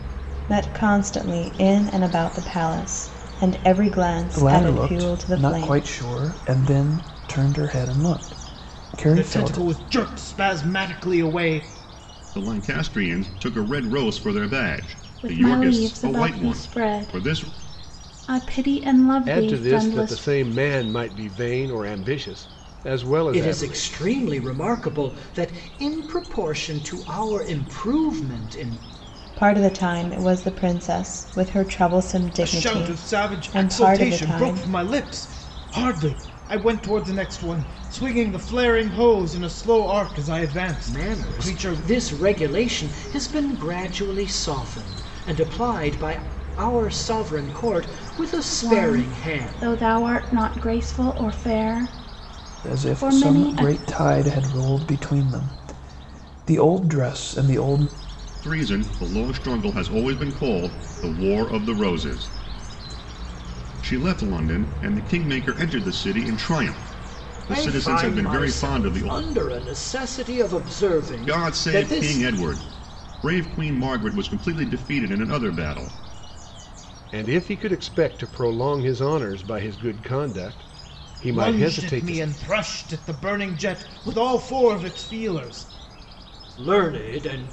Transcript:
met constantly in and about the palace, and every glance added fuel to the flame. Not quite sure, and then turned her head and looked. Carrie felt the tentacle was jerked spasmodically away. The Lancastrians took a red rose for their badge, the Yorkists a white one. For this, I pity and love thee. Add to this that the same man might be vain or ambitious, as well as It is extremely remarkable that in proportion to our improvement in... Part of the time it was the princess, with her troublesome dignity. A shout of savage exultation broke from my lips. Hardly. I went toward the next one, swinging the flaring hose in a slow arc as I advanced. Manners. This regulation has been gradually softened and applied by our sovereign court with a sparing hand. Though thou art not graceful or fair, as if some great tide had rolled between them. The old dress and the old... For reason, the long struggle has always been called the War of the Roses. She left London, and the Kingmaker entered the city in triumph. The citizens have been very fond of the old... under a necessity of observing... God save King Edward. Brave Queen Margaret was completely defeated in another battle. And if he could expect to prolong his honors by his good conduct, he might hesitate me and thrust at the burning jet with all 4 of its feelers. Learned and